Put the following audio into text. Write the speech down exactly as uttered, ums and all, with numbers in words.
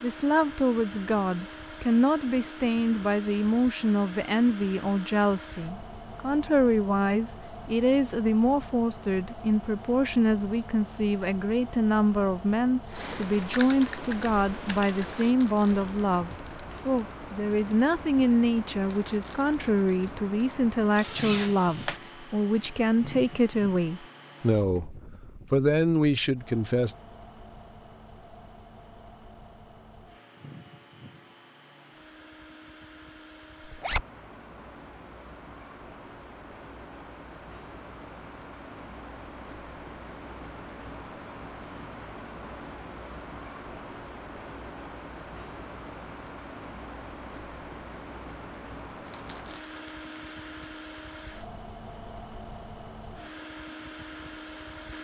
This love towards God cannot be stained by the emotion of envy or jealousy. Contrariwise, it is the more fostered in proportion as we conceive a greater number of men to be joined to God by the same bond of love. For there is nothing in nature which is contrary to this intellectual love, or which can take it away. No, for then we should confess